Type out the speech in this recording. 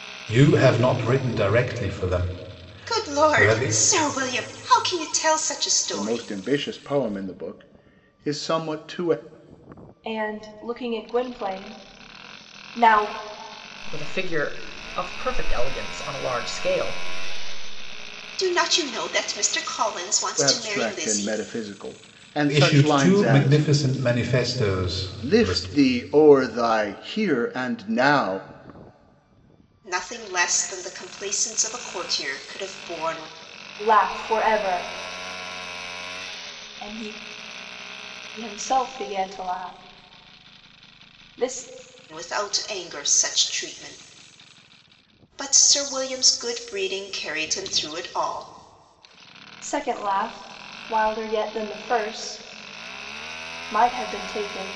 You have not written directly for them. Good Lord, Sir William, how can you tell such a story? The most ambitious poem in the book is somewhat too... And looking at Gwynplaine, now... With a figure of perfect elegance on a large scale. Do not you know that Mr. Collins wants to marry Lizzie? Abstract and metaphysical. And issued such lines 2 magnificent manifestos. Lift thee o'er thy here and now. Nothing less than the complacence of a courtier could have borne. Laugh forever. And he himself began to laugh. This... Without anger such treatment. But Sir William's good breeding carried him through it all. Second laugh, wilder yet than the first, might have been taken